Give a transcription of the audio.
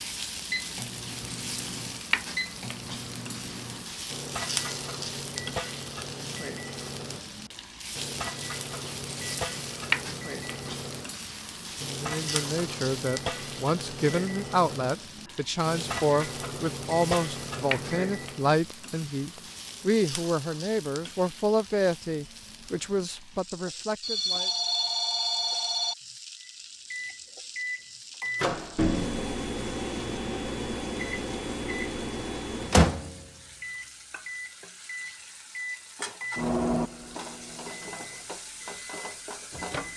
The nature that, once given an outlet, it shines forth with almost volcanic light and heat. We, who were her neighbors, were full of gaiety, which was but the reflected light.